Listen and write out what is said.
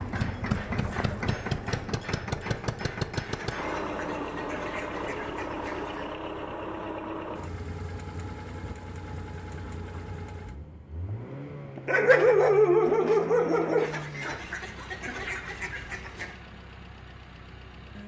(no speech)